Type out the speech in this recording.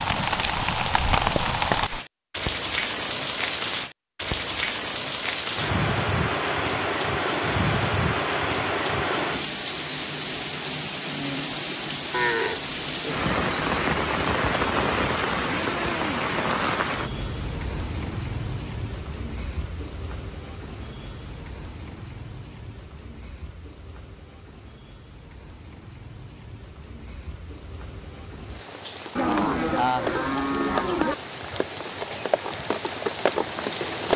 (no speech)